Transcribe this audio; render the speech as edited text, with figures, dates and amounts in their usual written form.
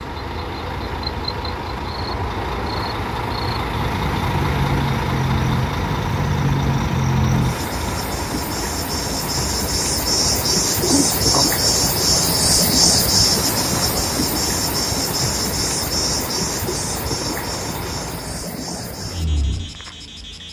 (no speech)